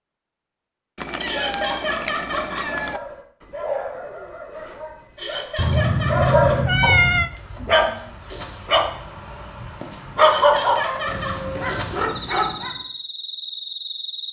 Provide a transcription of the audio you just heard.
(no speech)